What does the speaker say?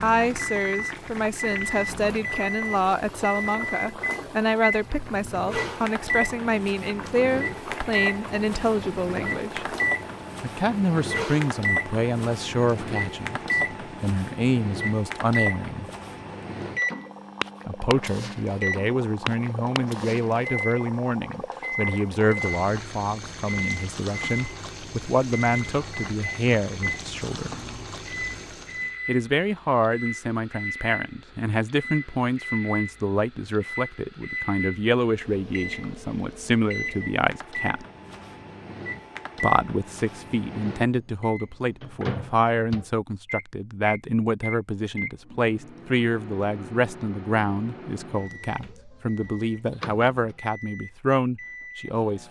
I, sirs, for my sins have studied canon law at Salamanca, and I rather pick myself on expressing my mean in clear, plain, and intelligible language. A cat never springs on her prey unless sure of catching it, and her aim is most unerring. A poacher the other day was returning home in the grey light of early morning, when he observed a large fox coming in his direction, with what the man took to be a hare over his shoulder. It is very hard and semi-transparent, and has different points from whence the light is reflected with a kind of yellowish radiation somewhat similar to the eyes of cat. But with 6 feet intended to hold a plate before the fire and so constructed that in whatever position it is placed, 3 of the legs rest on the ground, is called a cat, from the belief that however a cat may be thrown, she always